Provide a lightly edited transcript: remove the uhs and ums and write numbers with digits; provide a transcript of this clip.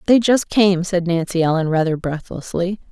"They just came," said Nancy Ellen rather breathlessly.